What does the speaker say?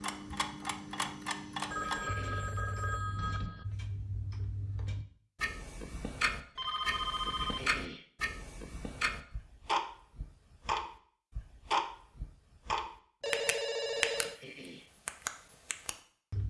(no speech)